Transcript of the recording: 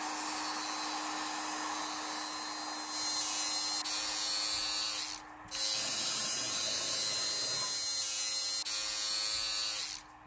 (no speech)